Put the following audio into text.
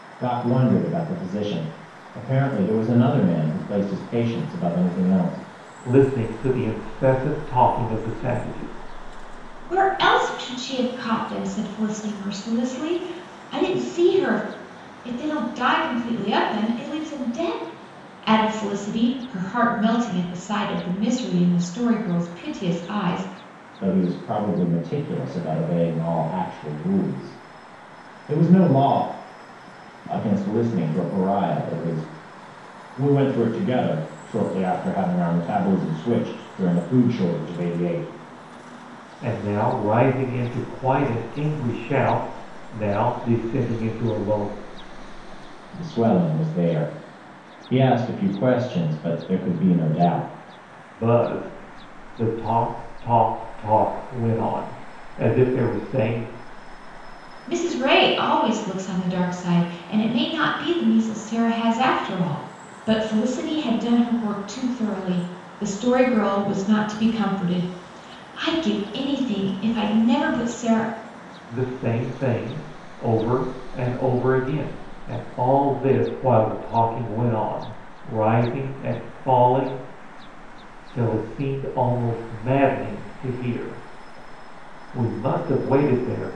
Doc wondered about the physician. Apparently there was another man who placed his patients above anything else. Listening to the incessant talking of the savages. Where else should she have caught them, said Felicity mercilessly. I didn't see her. If they don't die completely up then, it leaves them dead, added Felicity, her heart melting at the sight of the misery in the story girl's piteous eyes. Though he was probably meticulous about obeying all actual rules. There was no law against listening to a pariah. We went through it together, shortly after having our metabolism switched during the food shortage of '88. And now, rising into quite an angry shout, now descending into a lull. The swelling was there. He asked a few questions, but there could be no doubt. But the talk went on, as if they were saying, Mrs. Ray always looks on the dark side, and it may not be the measles Sarah has after all. But Felicity had done her work too thoroughly. The story girl was not to be comforted. I'd give anything if I never put Sarah... The same thing, over and over again. And all this while the talking went on, rising and falling, till it seemed almost maddening to hear. We must have waited there